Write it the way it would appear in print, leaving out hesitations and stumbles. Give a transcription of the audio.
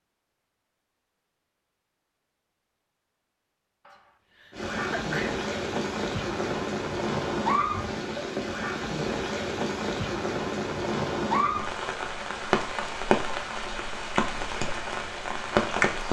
(no speech)